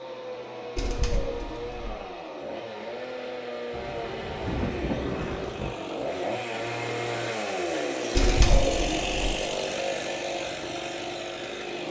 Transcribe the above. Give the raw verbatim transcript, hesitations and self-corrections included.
(no speech)